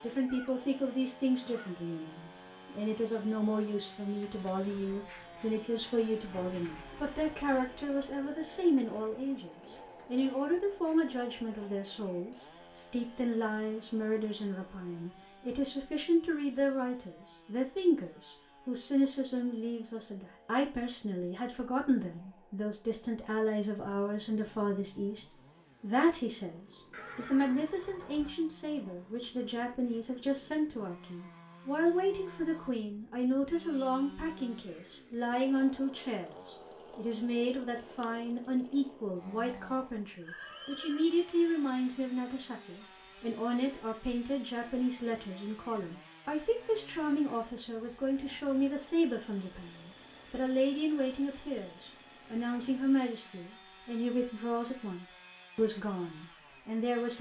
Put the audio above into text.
Different people think of these things differently, and it is of no more use for me to bother you than it is for you to bother me. But their character was ever the same in all ages, and in order to form a judgment of their souls, steeped in lies, murders, and rapine, it is sufficient to read their writers, their thinkers, whose cynicism leaves us aghast. I personally had forgotten them, those distant allies of ours in the farthest East. That, he says, is a magnificent ancient saber which the Japanese have just sent to our king. While waiting for the Queen, I notice a long packing case lying on 2 chairs. It is made of that fine, unequalled white carpentry which immediately reminds me of Nagasaki, and on it are painted Japanese letters in color. I think this charming officer was going to show me the saber from Japan, but a lady in waiting appears, announcing Her Majesty, and he withdraws at once. He was gone, and there was